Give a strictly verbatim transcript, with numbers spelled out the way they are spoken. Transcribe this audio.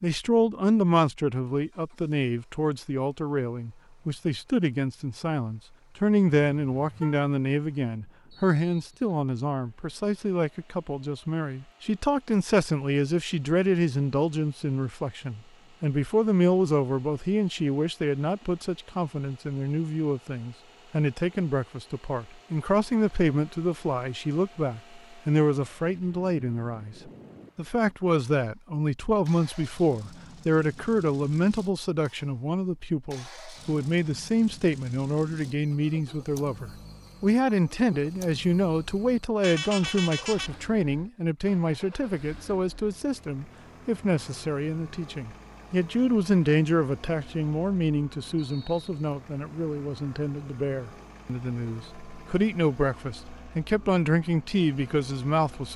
They strolled undemonstratively up the nave towards the altar railing, which they stood against in silence, turning then and walking down the nave again, her hand still on his arm, precisely like a couple just married. She talked incessantly as if she dreaded his indulgence in reflection, and before the meal was over both he and she wished they had not put such confidence in their new view of things, and had taken breakfast apart. In crossing the pavement to the fly she looked back, and there was a frightened light in her eyes. The fact was that, only twelve months before, there had occurred a lamentable seduction of one of the pupils who had made the same statement in order to gain meetings with her lover. We had intended, as you know, to wait till I had gone through my course of training and obtained my certificate so as to assist him, if necessary, in the teaching. Yet Jude was in danger of attaching more meaning to Sue's impulsive note than it really was intended to bear. The news. Could eat no breakfast, and kept on drinking tea because his mouth was